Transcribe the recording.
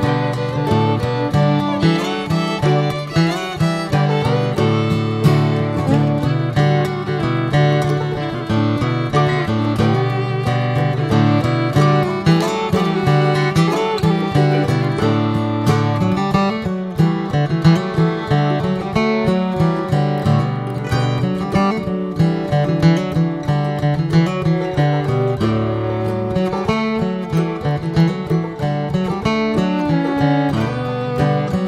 (no speech)